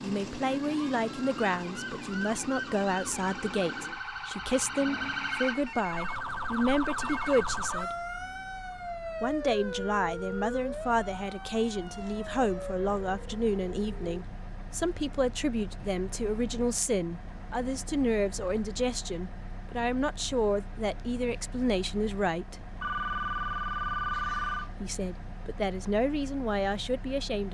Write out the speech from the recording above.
You may play where you like in the grounds, but you must not go outside the gate." She kissed them for goodbye. "Remember to be good," she said. One day in July, their mother and father had occasion to leave home for a long afternoon and evening. Some people attribute them to original sin, others to nerves or indigestion, but I am not sure that either explanation is right. He said, "But that is no reason why I should be ashamed